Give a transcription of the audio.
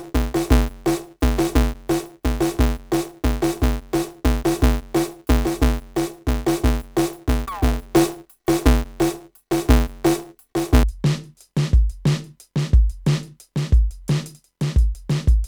(no speech)